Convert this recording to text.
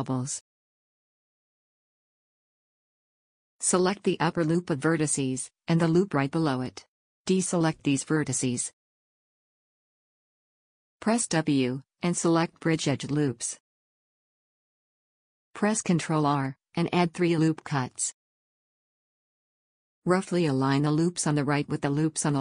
levels. Select the upper loop of vertices, and the loop right below it. Deselect these vertices. Press W, and select Bridge Edge Loops. Press Ctrl R, and add 3 loop cuts. Roughly align the loops on the right with the loops on the